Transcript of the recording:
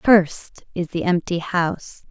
First is the empty house.